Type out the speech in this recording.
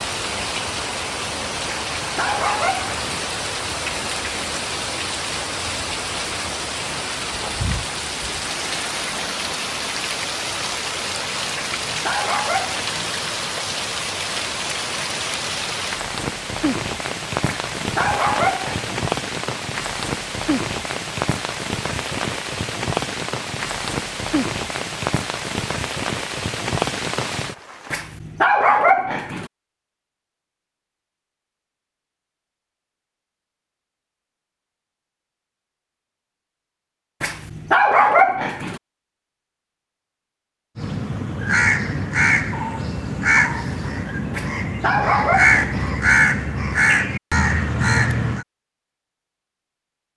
(no speech)